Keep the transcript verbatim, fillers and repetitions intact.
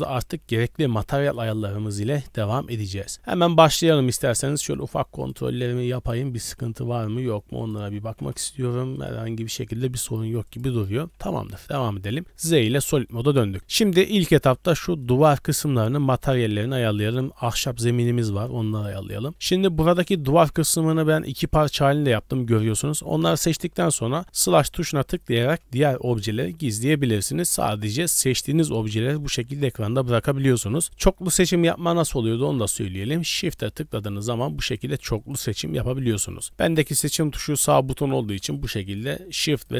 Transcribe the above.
artık gerekli materyal ayarlarımız ile devam edeceğiz. Hemen başlayalım isterseniz. Şöyle ufak kontrollerimi yapayım. Bir sıkıntı var mı yok mu onlara bir bakmak istiyorum. Herhangi bir şekilde bir sorun yok gibi duruyor. Tamamdır. Devam edelim. Z ile Solid moda döndük. Şimdi ilk etapta şu duvar kısımlarının materyallerini ayarlayalım. Ahşap zeminimiz var. Onları ayarlayalım. Şimdi buradaki duvar kısmını ben iki parça halinde yaptım. Görüyorsunuz. Onları seçtikten sonra slash tuşuna tıklayarak diğer objeleri gizleyebilirsiniz. Sadece seçtiğiniz objeleri bu şekilde ekranda bırakabiliyorsunuz. Çoklu seçim yapma nasıl oluyordu onu da söyleyelim. Shift'e tıkladığınız zaman bu şekilde çoklu seçim yapabiliyorsunuz. Bendeki seçim tuşu sağ buton olduğu için bu şekilde Shift ve